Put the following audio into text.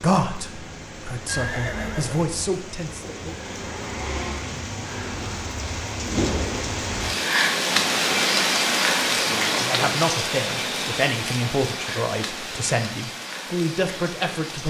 God! cried Sarko, his voice so tense that I have not a thing, if anything important should arrive, to send you. Only desperate effort to